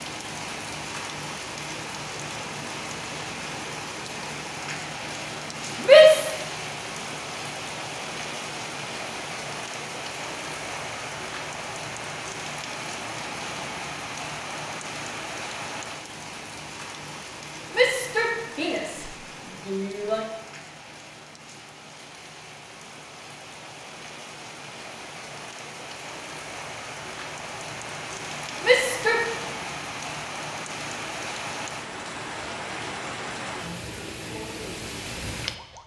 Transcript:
Penis. Do you like?